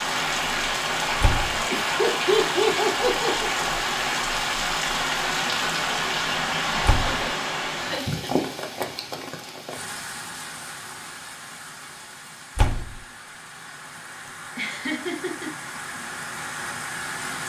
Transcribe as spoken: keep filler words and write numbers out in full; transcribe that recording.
(no speech)